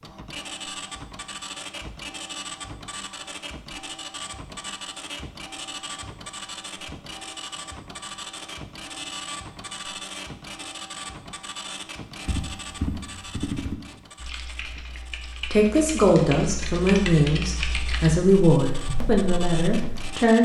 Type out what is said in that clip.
Take this gold dust from my wings as a reward. Open the letter, turn